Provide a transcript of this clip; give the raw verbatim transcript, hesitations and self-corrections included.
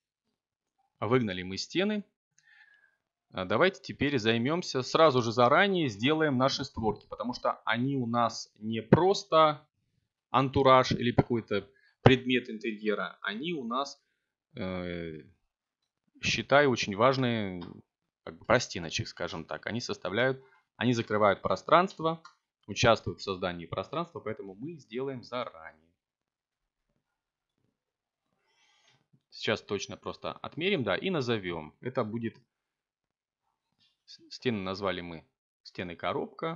Выгнали мы стены. Давайте теперь займемся, сразу же заранее сделаем наши створки, потому что они у нас не просто антураж или какой-то предмет интерьера, они у нас, э, считаю, очень важные, как бы, простеночек, скажем так. Они составляют, они закрывают пространство, участвуют в создании пространства, поэтому мы сделаем заранее. Сейчас точно просто отмерим, да, и назовем. Это будет, стены назвали мы стены коробка.